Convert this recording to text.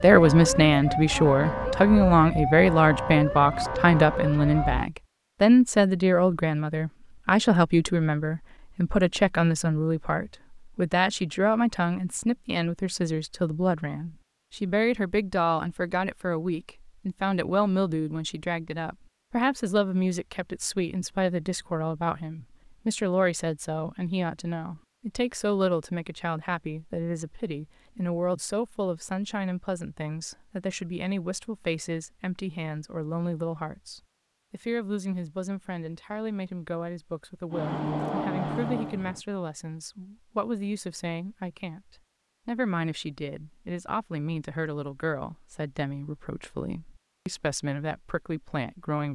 There was Miss Nan, to be sure, tugging along a very large bandbox tied up in linen bag. Then said the dear old grandmother, "I shall help you to remember, and put a check on this unruly part." With that she drew out my tongue and snipped the end with her scissors till the blood ran. She buried her big doll and forgot it for a week, and found it well mildewed when she dragged it up. Perhaps his love of music kept it sweet in spite of the discord all about him. Mr. Lorry said so, and he ought to know. It takes so little to make a child happy that it is a pity, in a world so full of sunshine and pleasant things, that there should be any wistful faces, empty hands, or lonely little hearts. The fear of losing his bosom friend entirely made him go at his books with a will, and having proved that he could master the lessons, what was the use of saying, "I can't"? "Never mind if she did. It is awfully mean to hurt a little girl," said Demi reproachfully. A specimen of that prickly plant growing